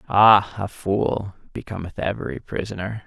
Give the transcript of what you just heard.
Ah, a fool becometh every prisoner.